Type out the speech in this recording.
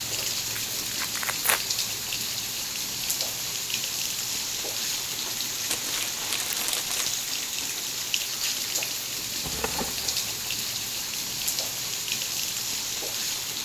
(no speech)